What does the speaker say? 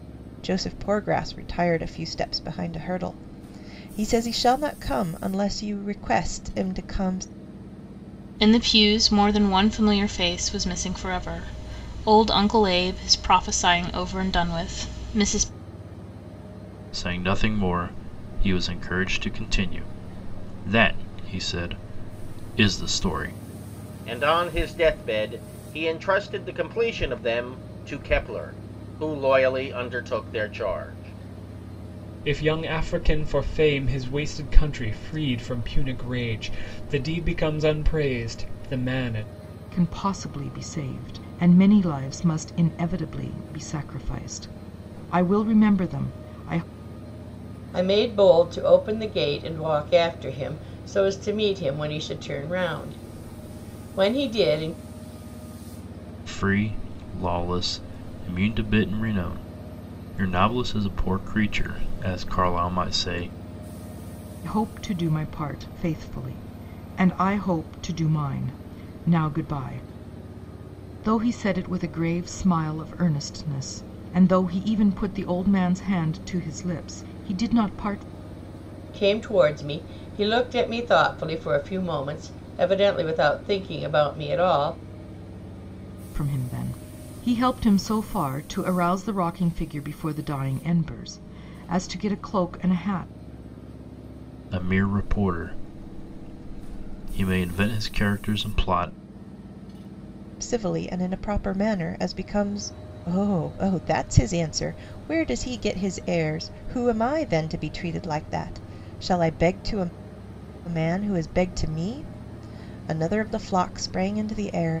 Joseph Poorgrass retired a few steps behind a hurdle. "He says he shall not come unless you request him to come." In the pews more than one familiar face was missing forever. Old Uncle Abe, his prophesying over and done with. Mrs. Saying nothing more, he was encouraged to continue. "That," he said, "is the story." And on his deathbed, he entrusted the completion of them to Kepler, who loyally undertook their charge. If young African for fame his wasted country freed from Punic rage, the deed becomes unpraised, the man it can possibly be saved, and many lives must inevitably be sacrificed. I will remember them. I made bold to open the gate and walk after him, so as to meet him when he should turn round. When he did, free, lawless, immune to bit and renown, your novelist is a poor creature, as Carlyle might say. I hope to do my part faithfully, and I hope to do mine. Now goodbye. Though he said it with a grave smile of earnestness, and though he even put the old man's hand to his lips, he did not part. Came towards me. He looked at me thoughtfully for a few moments, evidently without thinking about me at all. From him then. He helped him so far to arouse the rocking figure before the dying embers, as to get a cloak and a hat. A mere reporter. He may invent his characters and plot civilly and in a proper manner, as becomes. Oh, that's his answer. Where does he get his airs? Who am I, then, to be treated like that? Shall I beg to a man who has begged to me? Another of the flock sprang into the air.